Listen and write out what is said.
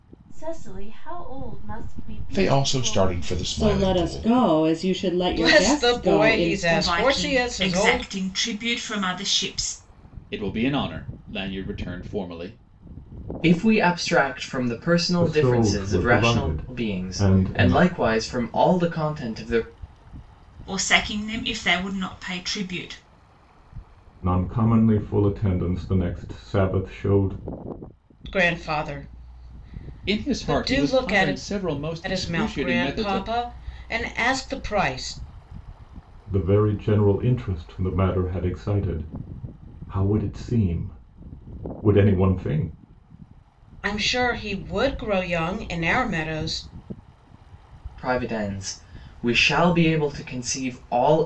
Cecily, how old must we be? They also started for the smiling pool. So let us go, as you should let your guests go. Bless the boy, he's as horsey as his old... Exacting tribute from other ships. It will be an honor, Lanyard returned formally. If we abstract from the personal differences of rational beings, and likewise from all the content of their... Or sacking them if they would not pay tribute. An uncommonly full attendance the next Sabbath showed. Grandfather. In his heart, he was pondering several most excruciating methods of... Grandpapa, and ask the price. The very general interest the matter had excited. How would it seem? Would anyone think? I'm sure he would grow young in our meadows. Private ends. We shall be able to conceive all